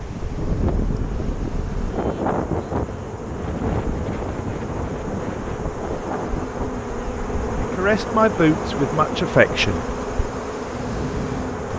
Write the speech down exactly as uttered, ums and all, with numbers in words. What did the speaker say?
Caressed my boots with much affection.